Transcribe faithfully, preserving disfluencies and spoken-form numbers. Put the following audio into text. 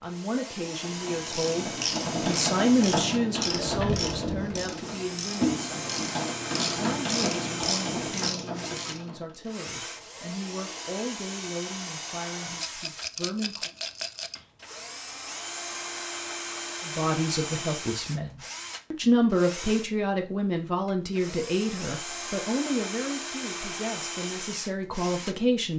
On one occasion, we are told, a consignment of shoes for the soldiers turned out to be in women's size. John Hayes was one of the commanders of Greene's artillery, and he worked all day loading and firing his troops' vermin bodies of the helpless men. A large number of patriotic women volunteered to aid her, but only a very few possessed the necessary qualifications.